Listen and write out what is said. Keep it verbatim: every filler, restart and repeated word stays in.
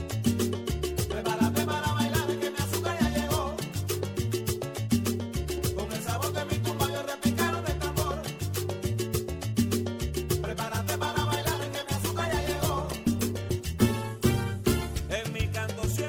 (no speech)